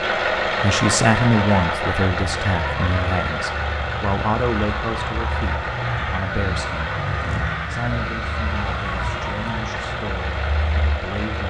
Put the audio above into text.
and she sat in the warmth with her distaff in her hands, while Otto lay close to her feet on a bearskin, silently thinking of the strange story of a brave